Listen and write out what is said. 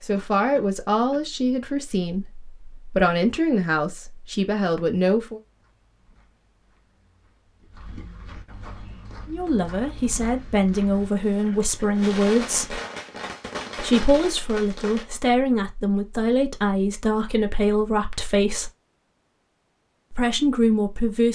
So far it was all as she had foreseen, but on entering the house she beheld what Your lover, he said, bending over her and whispering the words. She paused for a little, staring at them with dilate eyes dark in a pale, rapt face. The impression grew more perverse